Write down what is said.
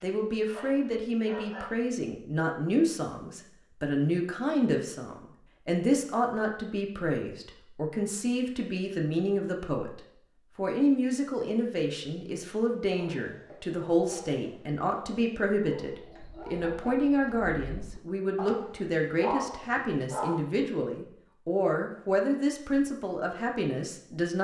They will be afraid that he may be praising not new songs, but a new kind of song. And this ought not to be praised, or conceived to be the meaning of the poet. For any musical innovation is full of danger to the whole state, and ought to be prohibited. In appointing our guardians, we would look to their greatest happiness individually, or whether this principle of happiness does not